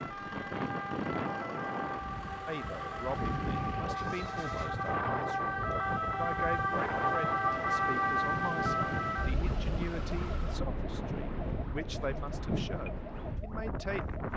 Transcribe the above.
Hey though, Robin thing must have been almost unanswerable, but I gave great credit to the speakers on my side for the ingenuity and sophistry which they must have shown in maintaining